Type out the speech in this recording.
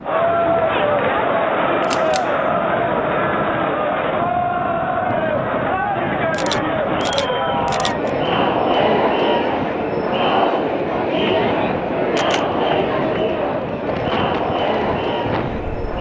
(no speech)